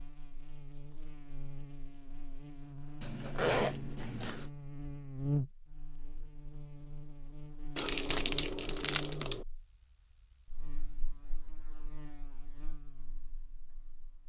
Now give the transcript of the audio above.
(no speech)